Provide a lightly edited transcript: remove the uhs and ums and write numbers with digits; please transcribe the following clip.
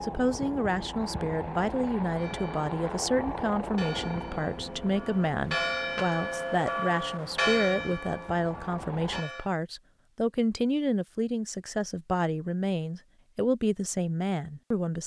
Supposing a rational spirit vitally united to a body of a certain conformation of parts to make a man, whilst that rational spirit with that vital conformation of parts, though continued in a fleeting successive body, remains, it will be the same man. Everyone